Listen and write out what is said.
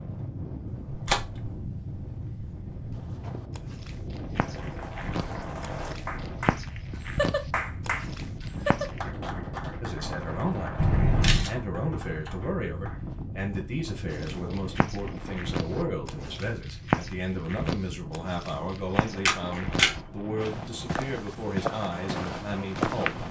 Visits had her own life and her own affairs to worry over, and that these affairs were the most important things in the world to Miss Pheasants. At the end of another miserable half hour, Golightly found the world had disappeared before his eyes in a clammy pulp.